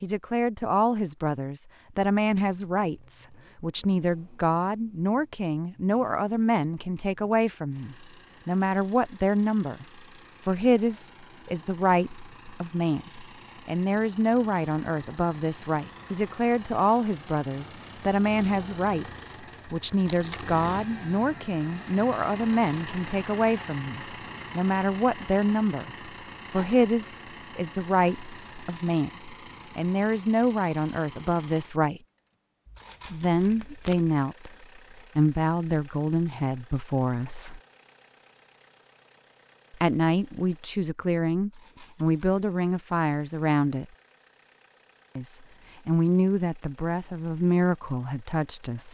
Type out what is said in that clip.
He declared to all his brothers that a man has rights which neither God nor king nor other men can take away from him, no matter what their number. For his is the right of man, and there is no right on earth above this right. He declared to all his brothers that a man has rights which neither God nor king nor other men can take away from him, no matter what their number. For his is the right of man, and there is no right on earth above this right. Then they knelt and bowed their golden head before us. At night we choose a clearing, and we build a ring of fires around it. And we knew that the breath of a miracle had touched us.